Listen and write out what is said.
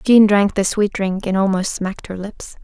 Jean drank the sweet drink and almost smacked her lips.